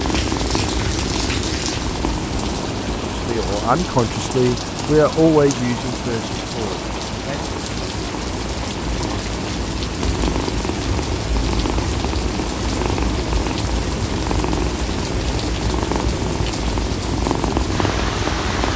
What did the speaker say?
or unconsciously, we are always using first form. Okay?